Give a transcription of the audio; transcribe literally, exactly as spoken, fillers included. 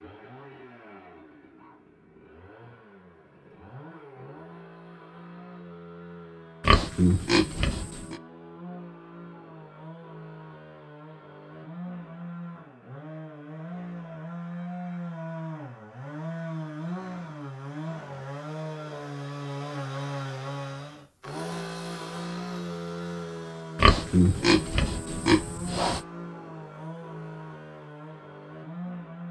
Mm-hmm.